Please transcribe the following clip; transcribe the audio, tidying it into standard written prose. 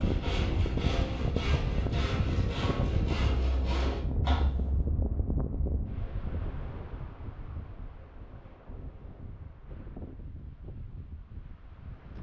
(no speech)